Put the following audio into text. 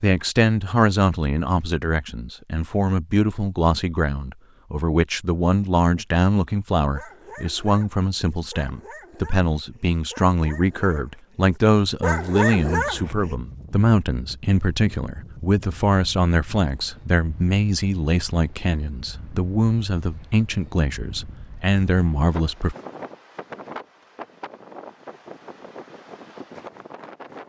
They extend horizontally in opposite directions and form a beautiful glossy ground over which the one large down-looking flower is swung from a simple stem, the petals being strongly recurved like those of Lilium superbum. The mountains, in particular, with the forest on their flanks, their mazy lace-like canyons, the wombs of the ancient glaciers, and their marvelous